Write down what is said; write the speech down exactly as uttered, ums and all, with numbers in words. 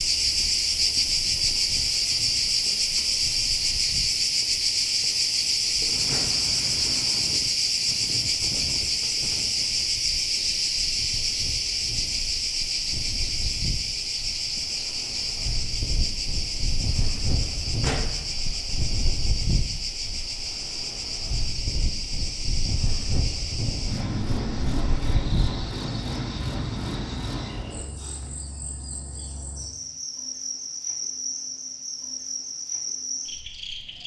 (no speech)